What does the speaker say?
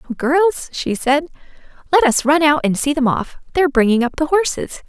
"Girls," she said, "let us run out and see them off. They're bringing up the horses."